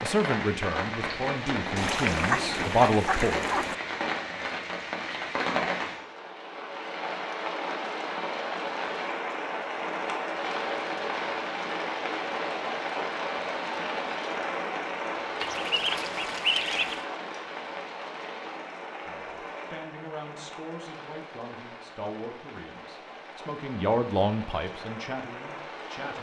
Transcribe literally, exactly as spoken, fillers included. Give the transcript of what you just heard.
The servant returned with corned beef in tins, a bottle of port. Standing around scores of white-garmented, stalwart Koreans, smoking yard-long pipes and chattering, chattering.